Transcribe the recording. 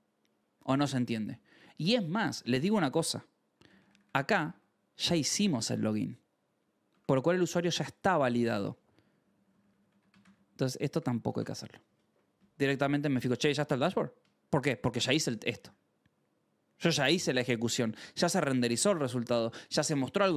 ¿O no se entiende? Y es más, les digo una cosa. Acá ya hicimos el login, por lo cual el usuario ya está validado. Entonces, esto tampoco hay que hacerlo. Directamente me fijo, che, ¿ya está el dashboard? ¿Por qué? Porque ya hice esto. Yo ya hice la ejecución, ya se renderizó el resultado, ya se mostró algo.